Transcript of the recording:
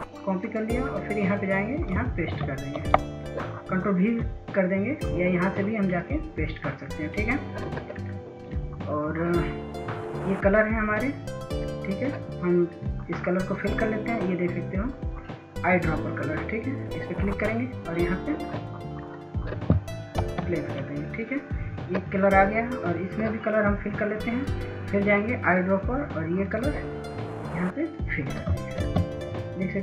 Copy कर लिया और फिर यहाँ पे जाएंगे, यहाँ पेस्ट कर देंगे, Ctrl+V कर देंगे, या यहाँ से भी हम जाके पेस्ट कर सकते हैं। ठीक है, और ये कलर है हमारे। ठीक है, हम इस कलर को फिल कर लेते हैं। ये देख सकते हो आई ड्रॉपर कलर। ठीक है, इस पर क्लिक करेंगे और यहाँ पे प्लेस कर देंगे। ठीक है, ये कलर आ गया और इसमें भी कलर हम फिल कर लेते हैं। फिर जाएंगे आई ड्रॉपर और ये कलर यहाँ पे फिल कर देंगे।